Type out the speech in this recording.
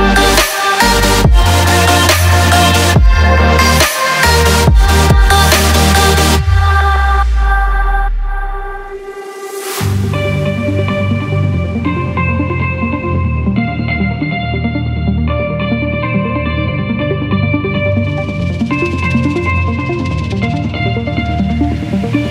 (no speech)